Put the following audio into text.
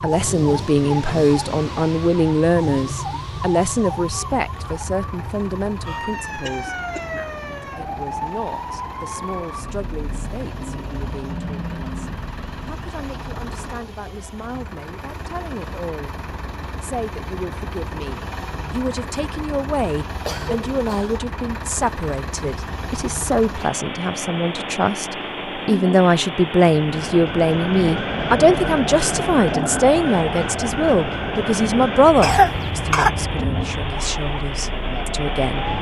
A lesson was being imposed on unwilling learners, a lesson of respect for certain fundamental principles. It was not the small, struggling states who were being taught this. How could I make you understand about Miss Mildmay without telling it all? Say that you will forgive me. You would have taken you away, and you and I would have been separated. It is so pleasant to have someone to trust, even though I should be blamed as you are blaming me. I don't think I'm justified in staying there against his will, because he's my brother. Mr. Knox could only shrug his shoulders. After again.